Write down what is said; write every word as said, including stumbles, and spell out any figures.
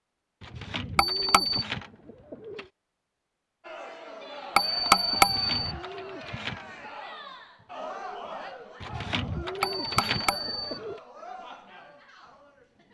(no speech)